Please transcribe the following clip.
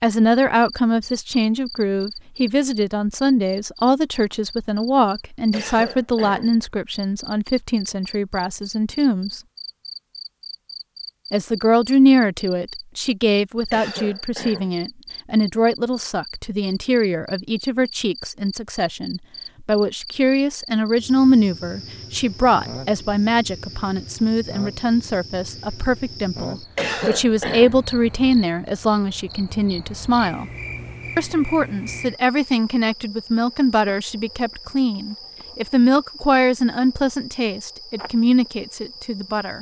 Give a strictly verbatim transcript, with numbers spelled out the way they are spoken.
As another outcome of this change of groove, he visited on Sundays all the churches within a walk and deciphered the Latin inscriptions on fifteenth century brasses and tombs. As the girl drew nearer to it, she gave, without Jude perceiving it, an adroit little suck to the interior of each of her cheeks in succession, by which curious and original maneuver she brought, as by magic upon its smooth and rotund surface, a perfect dimple, which she was able to retain there as long as she continued to smile. First importance, that everything connected with milk and butter should be kept clean. If the milk acquires an unpleasant taste, it communicates it to the butter.